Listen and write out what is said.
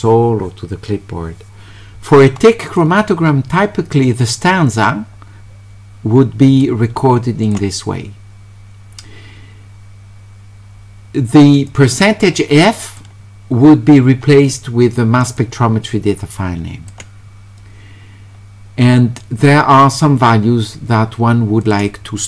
console or to the clipboard. For a tick chromatogram, typically the stanza would be recorded in this way. The percentage F would be replaced with the mass spectrometry data file name. And there are some values that one would like to